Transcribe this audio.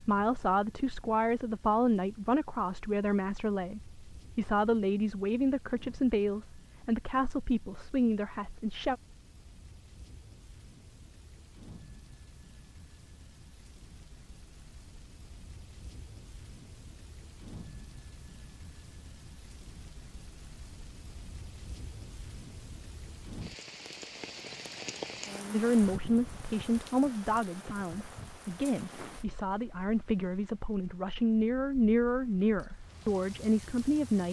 Myles saw the two squires of the fallen knight run across to where their master lay. He saw the ladies waving their kerchiefs and veils, and the castle people swinging their hats and shouting. In motionless, patient, almost dogged silence. Again, he saw the iron figure of his opponent rushing nearer, nearer, nearer. George and his company of knights